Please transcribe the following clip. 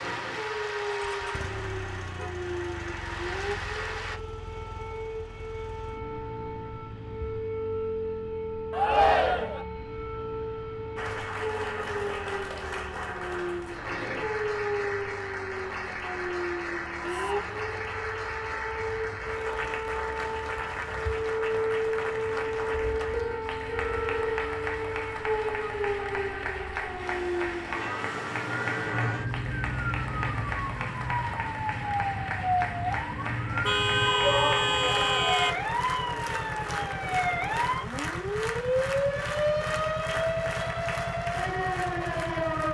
(no speech)